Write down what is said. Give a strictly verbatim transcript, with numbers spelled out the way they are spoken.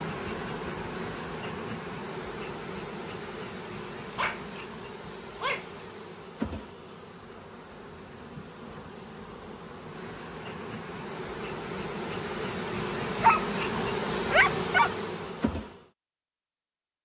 (no speech)